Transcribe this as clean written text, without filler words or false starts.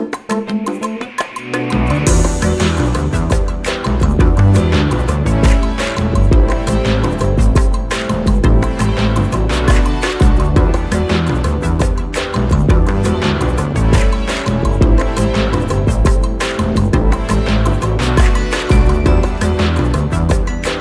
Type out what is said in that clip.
(no speech)